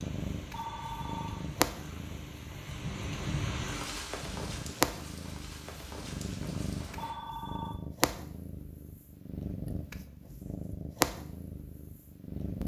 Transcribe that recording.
(no speech)